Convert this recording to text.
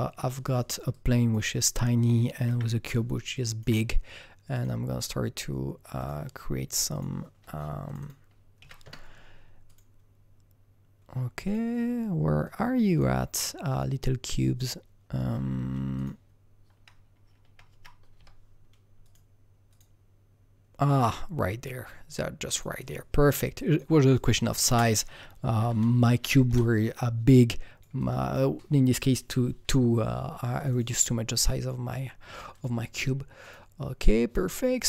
I've got a plane which is tiny and with a cube which is big, and I'm gonna start to create some okay, where are you at, little cubes? Right there. They're just right there. Perfect. It was a question of size. My cube were big. In this case, I reduced too much the size of my cube. Okay, perfect.